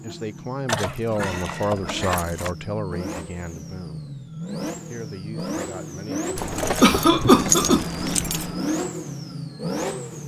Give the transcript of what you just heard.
As they climbed the hill on the farther side, artillery began to boom. Here the youth forgot many